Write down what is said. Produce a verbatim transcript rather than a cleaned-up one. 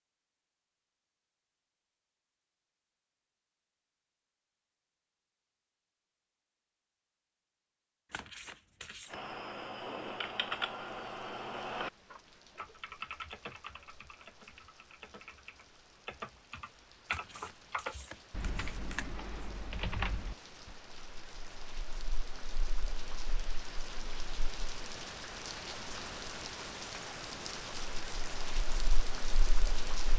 (no speech)